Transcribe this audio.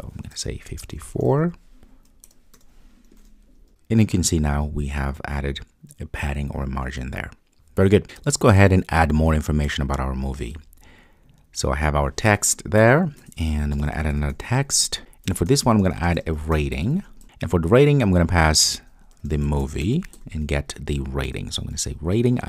I'm going to say 54. And you can see now we have added a padding or a margin there. Very good. Let's go ahead and add more information about our movie. So I have our text there, and I'm going to add another text. And for this one, I'm going to add a rating. And for the rating, I'm going to pass the movie and get the rating. So I'm going to say rating